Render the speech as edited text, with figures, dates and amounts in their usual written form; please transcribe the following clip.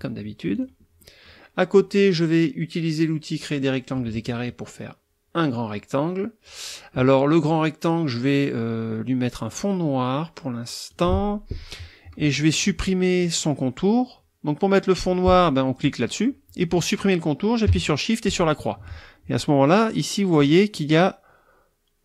comme d'habitude. À côté, je vais utiliser l'outil créer des rectangles et des carrés pour faire un grand rectangle. Alors le grand rectangle, je vais lui mettre un fond noir pour l'instant, et je vais supprimer son contour. Donc pour mettre le fond noir, on clique là-dessus, et pour supprimer le contour, j'appuie sur Shift et sur la croix. Et à ce moment-là, ici vous voyez qu'il y a